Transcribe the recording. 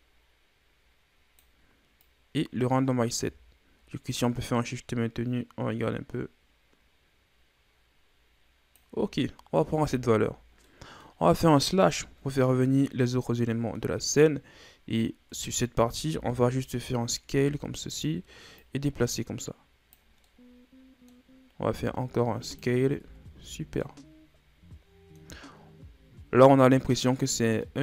Et le randomize set. Donc ici on peut faire un shift maintenu, on regarde un peu. Ok, on va prendre cette valeur. On va faire un slash pour faire revenir les autres éléments de la scène. Et sur cette partie, on va juste faire un scale comme ceci et déplacer comme ça. On va faire encore un scale. Super. Là, on a l'impression que c'est